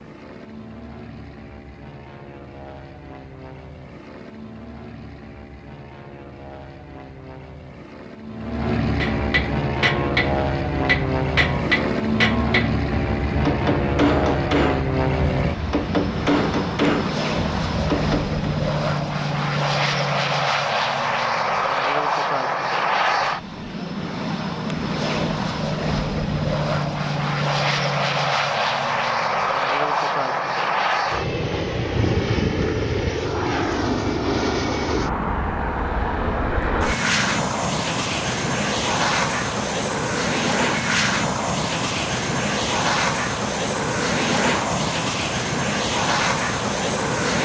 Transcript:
(no speech)